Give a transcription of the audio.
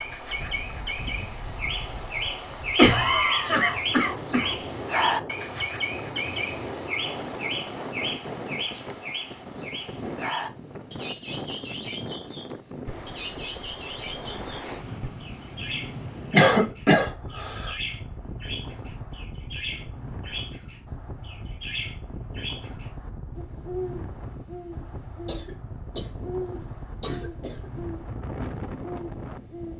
(no speech)